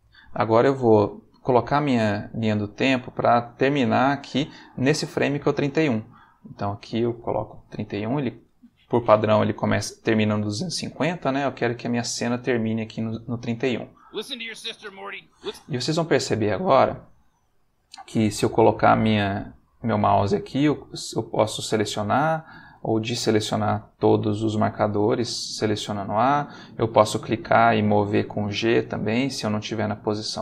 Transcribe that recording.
Agora eu vou colocar minha linha do tempo para terminar aqui nesse frame que é o 31. Então aqui eu coloco 31, por padrão ele termina no 250, né? Eu quero que a minha cena termine aqui no 31. E vocês vão perceber agora que se eu colocar meu mouse aqui, eu posso selecionar ou desselecionar todos os marcadores selecionando A. Eu posso clicar e mover com G também, se eu não estiver na posição